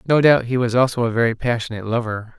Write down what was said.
No doubt he was also a very passionate lover.